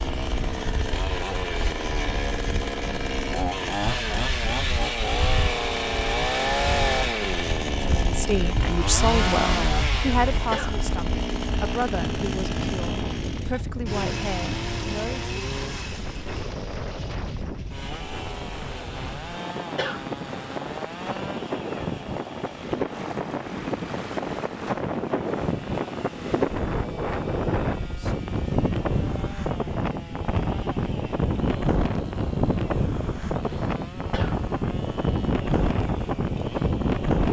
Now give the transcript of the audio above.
state in which Saul dwelled, he had a passable stomach, a brother who was pure, perfectly white hair, no